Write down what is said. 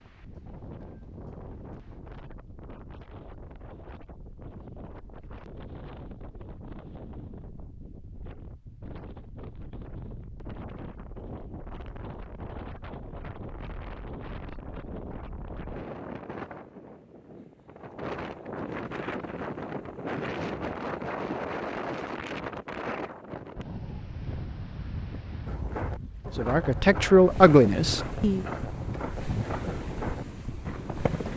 of architectural ugliness